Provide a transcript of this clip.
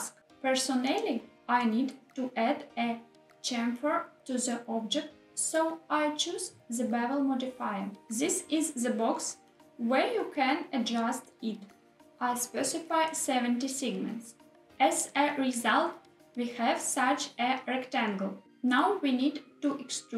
Personally, I need to add a chamfer to the object, so I choose the bevel modifier. This is the box where you can adjust it. I specify 70 segments. As a result, we have such a rectangle. Now we need to extrude